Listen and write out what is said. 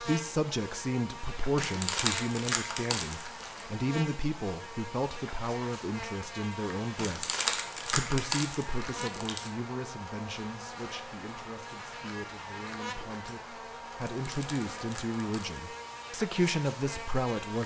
These subjects seemed proportioned to human understanding, and even the people who felt the power of interest in their own breasts could perceive the purpose of those numerous inventions which the interested spirit of the Roman pontiff had introduced into religion. The execution of this prelate was